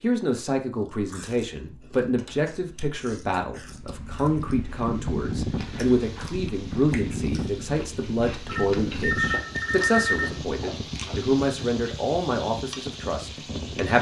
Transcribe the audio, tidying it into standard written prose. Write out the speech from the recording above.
Here's no psychical presentation, but an objective picture of battle, of concrete contours, and with a cleaving brilliancy that excites the blood to boiling pitch. A successor was appointed, to whom I surrendered all my offices of trust, and